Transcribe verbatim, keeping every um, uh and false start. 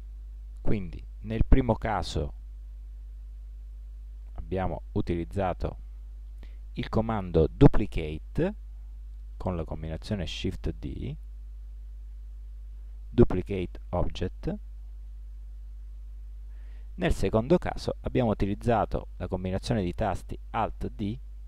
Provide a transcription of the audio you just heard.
Quindi nel primo caso abbiamo utilizzato il comando duplicate con la combinazione shift D, duplicate object. Nel secondo caso abbiamo utilizzato la combinazione di tasti alt D